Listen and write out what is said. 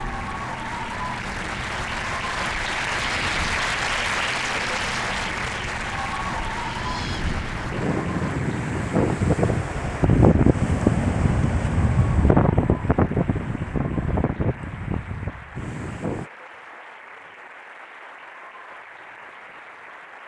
(no speech)